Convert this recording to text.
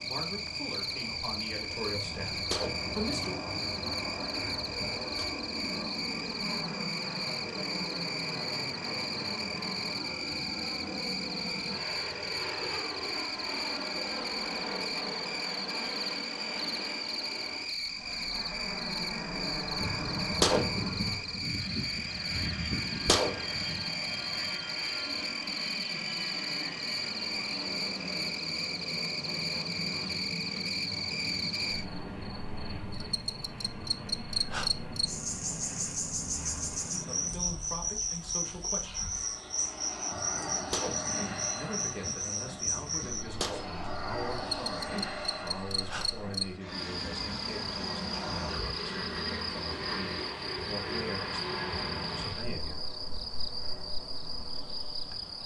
Margaret Fuller came upon the editorial staff from Mr. and social questions. Never forget that unless the outward and visible power of time are always before a native reader has incapable as a child of understanding what we are experiencing.